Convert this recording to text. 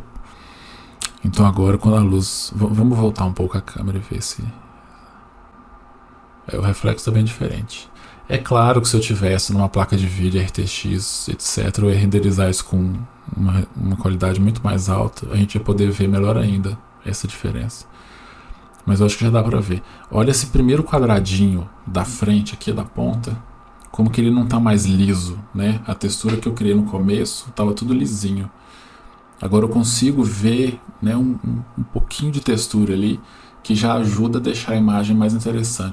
Então agora quando a luz... Vamos voltar um pouco a câmera e ver se... o reflexo está bem diferente. É claro que se eu tivesse numa placa de vídeo RTX, etc, eu ia renderizar isso com uma qualidade muito mais alta, a gente ia poder ver melhor ainda essa diferença. Mas eu acho que já dá pra ver. Olha esse primeiro quadradinho da frente aqui, da ponta, como que ele não tá mais liso, né? A textura que eu criei no começo tava tudo lisinho. Agora eu consigo ver, né, um pouquinho de textura ali, que já ajuda a deixar a imagem mais interessante.